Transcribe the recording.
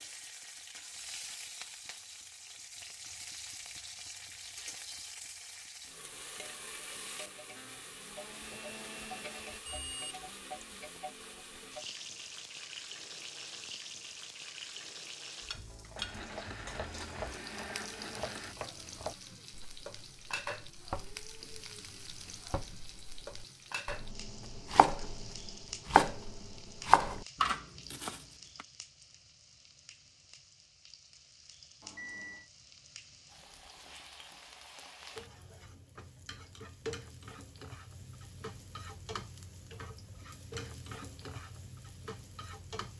(no speech)